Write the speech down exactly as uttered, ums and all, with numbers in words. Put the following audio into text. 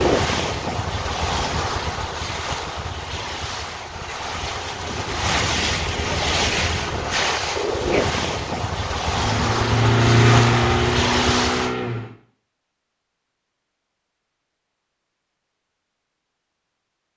(no speech)